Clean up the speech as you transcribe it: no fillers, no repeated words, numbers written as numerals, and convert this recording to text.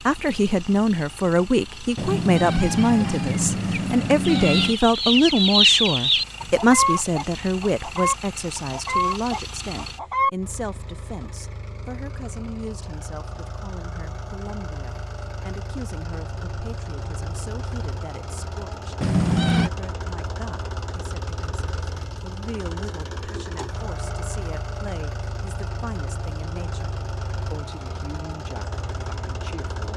After he had known her for a week, he quite made up his mind to this, and every day he felt a little more sure. It must be said that her wit was exercised to a large extent in self-defense, for her cousin amused himself with calling her Columbia and accusing her of a patriotism so heated that it scorched. "My God," he said to himself, "the real little passionate force to see at play is the finest thing in nature." Pointed Union Jack, back and cheerful